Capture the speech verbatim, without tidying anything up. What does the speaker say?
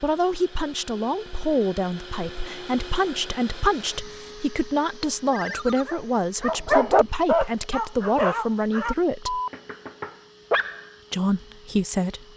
But although he punched a long pole down the pipe, and punched and punched, he could not dislodge whatever it was which plugged the pipe and kept the water from running through it. "John," he said.